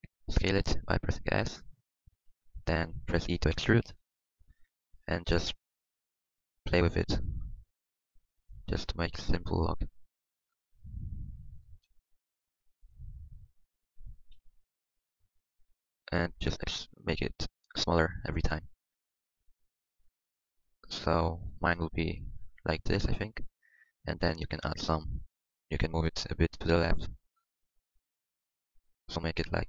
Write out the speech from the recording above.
scale it by pressing S, then press E to extrude, and just play with it, just to make a simple log. And just make it smaller every time. So mine will be like this, I think, and then you can add some. You can move it a bit to the left, so make it like